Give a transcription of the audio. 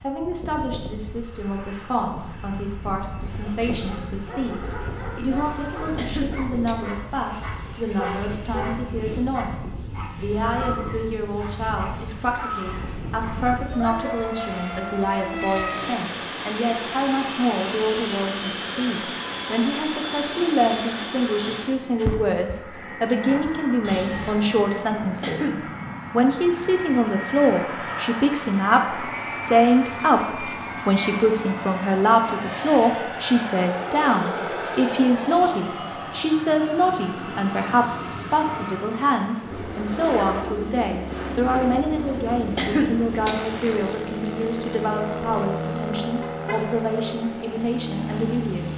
Having established this system of response on his part to sensations perceived, it is not difficult to shift from the number of pats to the number of times he hears a noise. The eye of a 2-year-old child is practically as perfect an optical instrument as the eye of a boy of 10, and yet how much more the older boy seems to see! When he has successfully learned to distinguish a few single words, a beginning can be made on short sentences. When he is sitting on the floor, she picks him up, saying up. When she puts him from her lap to the floor, she says down. If he is naughty, she says naughty, and perhaps spats his little hands, and so on through the day. There are many little games with kindergarten material that can be used to develop powers of attention, observation, imitation, and the videos.